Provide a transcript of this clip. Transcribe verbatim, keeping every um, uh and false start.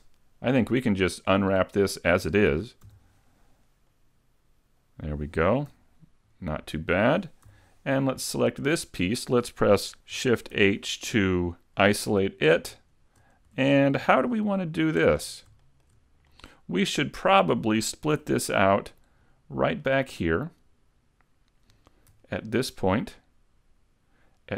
I think we can just unwrap this as it is. There we go. Not too bad. And let's select this piece. Let's press Shift H to isolate it. And how do we want to do this? We should probably split this out right back here at this point. At